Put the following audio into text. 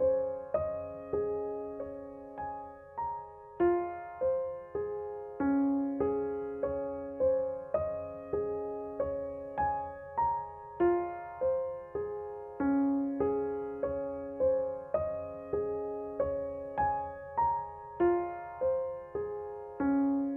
(no speech)